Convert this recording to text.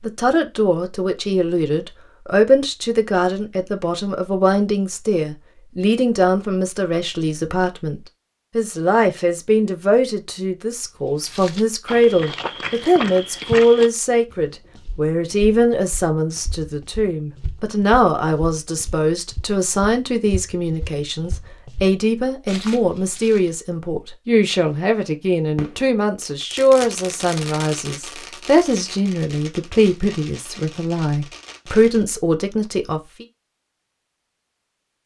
The turret door to which he alluded opened to the garden at the bottom of a winding stair, leading down from Mr. Rashleigh's apartment. His life has been devoted to this cause from his cradle. With him its call is sacred, were it even a summons to the tomb. But now I was disposed to assign to these communications a deeper and more mysterious import. You shall have it again in 2 months as sure as the sun rises. That is generally the plea piteous reply. Prudence or dignity of feet